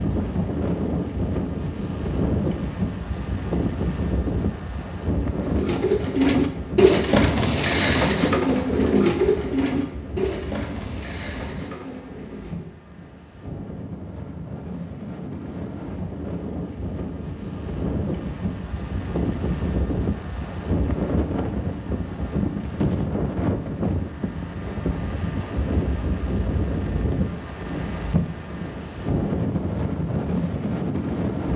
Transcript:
(no speech)